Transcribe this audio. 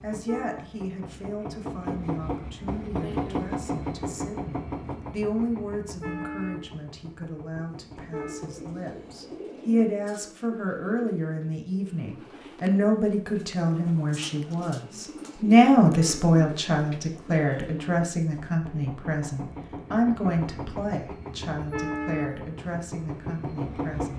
As yet, he had failed to find the opportunity to address it to Sydney, the only words of encouragement he could allow to pass his lips. He had asked for her earlier in the evening, and nobody could tell him where she was. "Now," the spoiled child declared, addressing the company present. "I'm going to play," the child declared, addressing the company present.